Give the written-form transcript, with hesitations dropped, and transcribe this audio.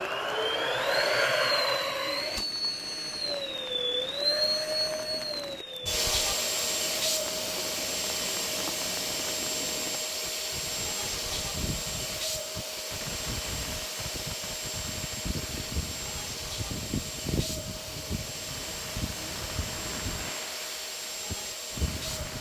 (no speech)